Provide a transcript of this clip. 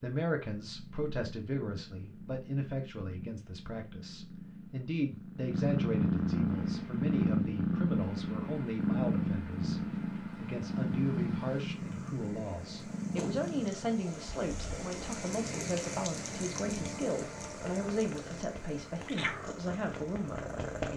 The Americans protested vigorously, but ineffectually, against this practice. Indeed, they exaggerated its evils, for many of the criminals were only mild offenders against unduly harsh and cruel laws. It was only in ascending the slopes that my tougher muscles overbalanced his greater skill, and I was able to set the pace for him, as I had for Wilma.